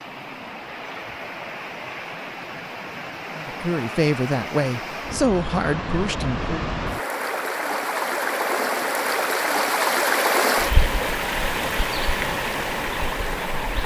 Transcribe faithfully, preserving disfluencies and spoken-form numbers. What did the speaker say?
Curry favor that way. So hard pushed and pulled.